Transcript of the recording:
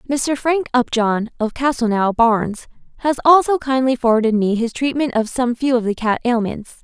Mr. Frank Upjohn of Castleknow, Barnes, has also kindly forwarded me his treatment of some few of the cat ailments.